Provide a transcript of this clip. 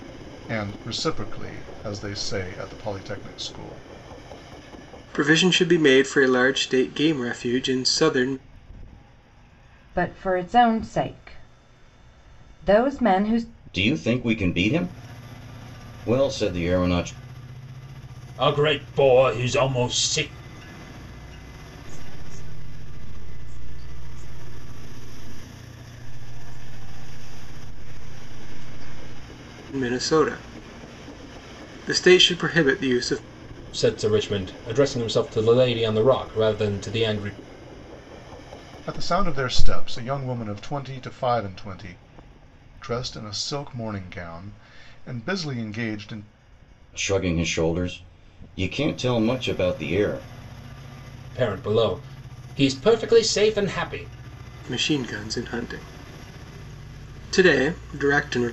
and reciprocally, as they say at the Polytechnic School. Provision should be made for a large state game refuge in southern, but for its own sake. Those men who... Do you think we can beat him? Well, said the aeronaut. A great boy who's almost sick. Minnesota. The state should prohibit the use of... said Sir Richmond, addressing himself to the lady on the rock rather than to the angry... At the sound of their steps, a young woman of 20 to 25, dressed in a silk morning gown, and busily engaged in... Shrugging his shoulders. You can't tell much about the air. Parent below. He's perfectly safe and happy. Machine guns in hunting. Today, direct and